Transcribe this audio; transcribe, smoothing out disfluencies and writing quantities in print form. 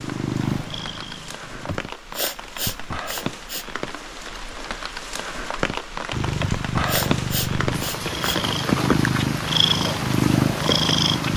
(no speech)